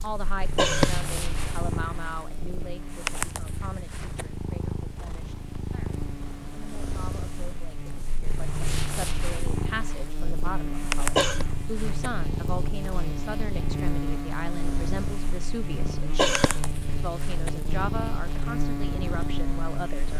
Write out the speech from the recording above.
all the high points surrounding Halemaumau and New Lake, which will become a prominent feature in crater replenished environment. And the lava of both lakes disappeared by subterranean passage from the bottom of the column. Bulusan, a volcano on the southern extremity of the island, resembles Vesuvius in shape. Volcanoes of Java are constantly in eruption while others are